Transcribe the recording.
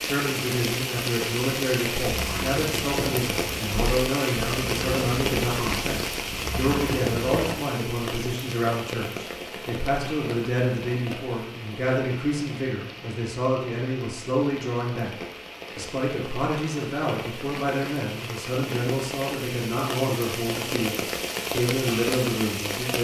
Sherman Division after its military reform. Cabot felt uneasy, and although knowing now that the Southern Army could not be spent, Ewell began with all his might among the positions around the church. They passed over the dead of the day before and gathered increasing vigor as they saw that the enemy was slowly drawing back. Despite the prodigies of valor performed by their men, the Southern generals saw that they could not longer hold the field. They were in the middle of the room.